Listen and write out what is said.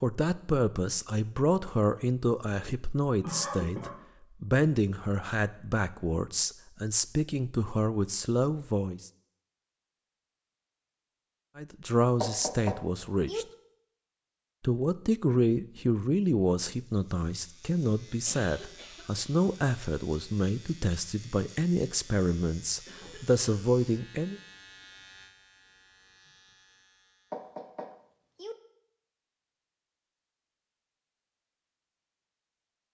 For that purpose, I brought her into a hypnoid state, bending her head backwards and speaking to her with slow voice. A light, drowsy state was reached. To what degree he really was hypnotized cannot be said, as no effort was made to test it by any experiments, thus avoiding any